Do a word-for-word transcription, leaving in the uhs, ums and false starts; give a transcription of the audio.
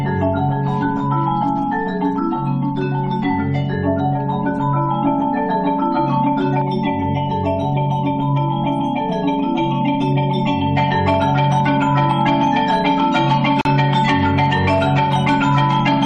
(no speech)